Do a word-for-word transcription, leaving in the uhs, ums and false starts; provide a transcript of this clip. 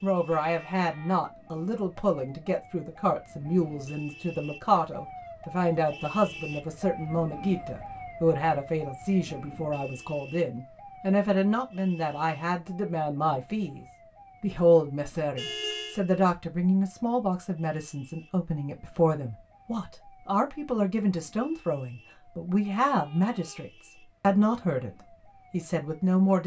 Moreover, I have had not a little pulling to get through the carts and mules into the Mercato to find out the husband of a certain Monna Ghita, who had had a fatal seizure before I was called in; and if it had not been that I had to demand my fees—" "Behold, Messeri," said the doctor, bringing a small box of medicines and opening it before them. "What! Our people are given to stone throwing, but we have magistrates." "I had not heard it," he said, with no more